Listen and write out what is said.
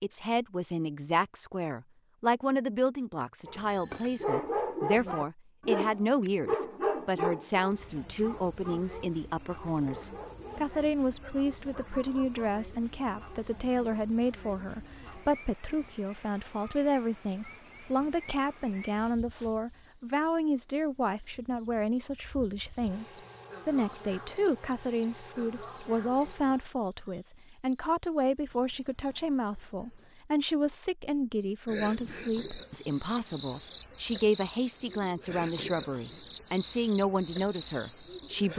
Its head was an exact square, like one of the building blocks a child plays with. Therefore, it had no ears, but heard sounds through 2 openings in the upper corners. Catherine was pleased with the pretty new dress and cap that the tailor had made for her, but Petruchio found fault with everything, flung the cap and gown on the floor, vowing his dear wife should not wear any such foolish things. The next day, too, Catherine's food was all found fault with, and caught away before she could touch a mouthful, and she was sick and giddy for want of sleep. It was impossible. She gave a hasty glance around the shrubbery, and seeing no one to notice her, she